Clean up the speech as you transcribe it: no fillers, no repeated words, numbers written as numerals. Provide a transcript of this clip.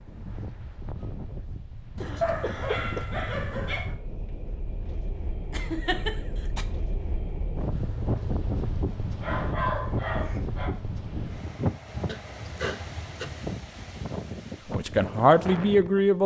which can hardly be agreeable.